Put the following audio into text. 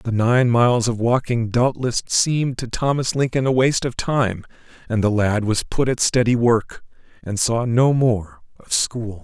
The 9 miles of walking doubtless seemed to Thomas Lincoln a waste of time, and the lad was put at steady work, and saw no more of school.